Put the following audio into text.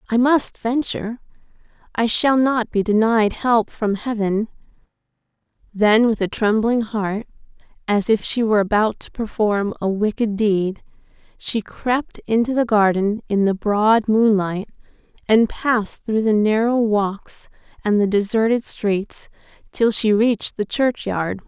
I must venture. I shall not be denied help from heaven." Then, with a trembling heart, as if she were about to perform a wicked deed, she crept into the garden in the broad moonlight and passed through the narrow walks and the deserted streets till she reached the churchyard.